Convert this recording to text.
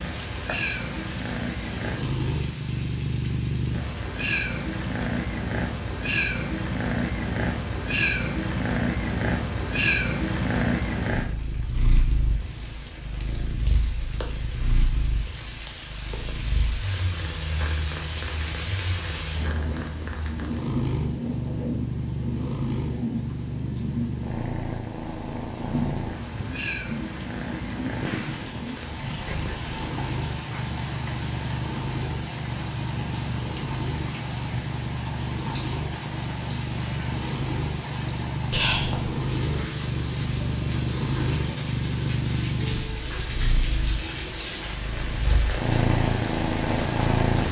(no speech)